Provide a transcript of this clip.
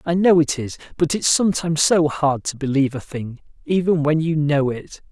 I know it is, but it's sometimes so hard to believe a thing, even when you know it.